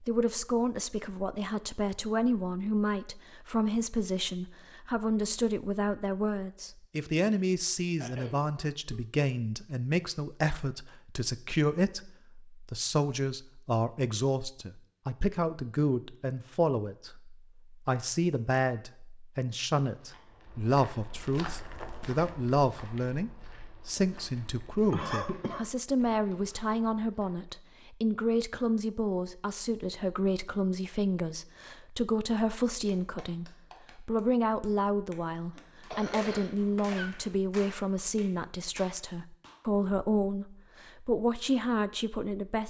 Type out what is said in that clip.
They would have scorned to speak of what they had to bear to anyone who might, from his position, have understood it without their words. If the enemy sees an advantage to be gained and makes no effort to secure it, the soldiers are exhausted. I pick out the good and follow it. I see the bad and shun it. Love of truth, without love of learning, sinks into cruelty. Her sister Mary was tying on her bonnet, in great clumsy bows as suited her great clumsy fingers, to go to her fustian cutting, blubbering out loud the while, and evidently longing to be away from a scene that distressed her, call her own. But what she had she put into best